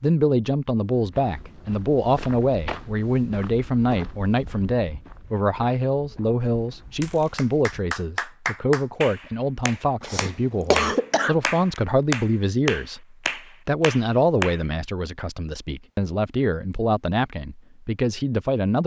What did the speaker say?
Then Billy jumped on the bull's back, and the bull off and away, where you wouldn't know day from night or night from day, over high hills, low hills, sheep walks and bullet traces, the Cove of Cork, and old Tom Fox with his bugle horn. Little Franz could hardly believe his ears. That wasn't at all the way the master was accustomed to speak in his left ear and pull out the napkin, because he'd to fight another